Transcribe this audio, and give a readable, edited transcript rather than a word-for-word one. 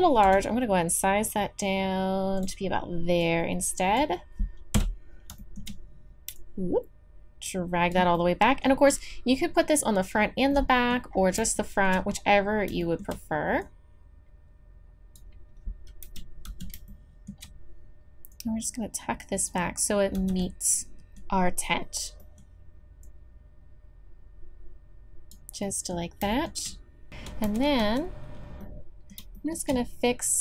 large. I'm going to go ahead and size that down to be about there instead. Whoop. Drag that all the way back. And of course, you could put this on the front and the back, or just the front, whichever you would prefer. And we're just going to tuck this back so it meets our tent. Just like that. And then I'm just going to fix